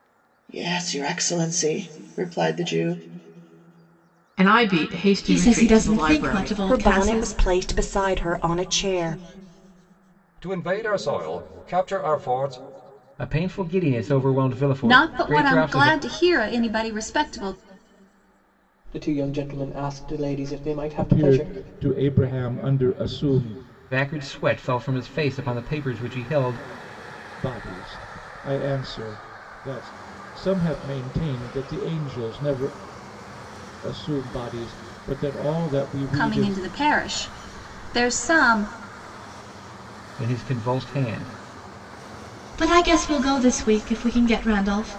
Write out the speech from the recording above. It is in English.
"Yes, your Excellency," replied the Jew. And I beat a hasty retreat to the library. Her bonnet was placed beside her on a chair. "To invade our soil, capture our forts." A painful giddiness overwhelmed Villefort. "Not but what I'm glad to hear anybody respectable," the two young gentlemen asked the ladies if they might have the pleasure. To Abraham under assumed. Acrid sweat fell from his face upon the papers which he held. "Bodies, I answer that some have maintained that the angels never assume bodies, but that all that we read coming into the parish. There's some." In his convulsed hand. "But I guess we'll go this week if we can get Randolph."